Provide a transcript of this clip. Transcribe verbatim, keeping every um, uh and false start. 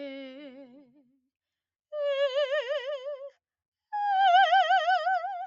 (no speech)